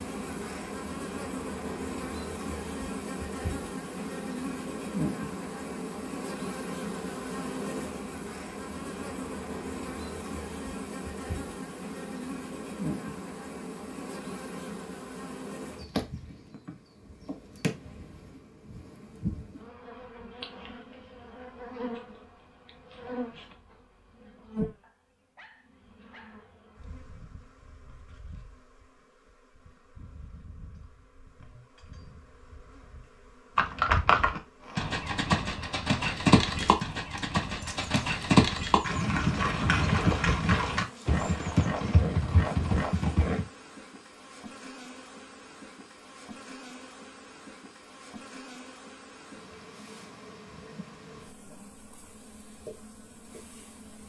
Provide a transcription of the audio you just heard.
(no speech)